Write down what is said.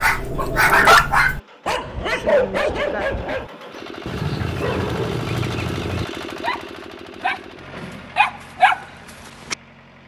(no speech)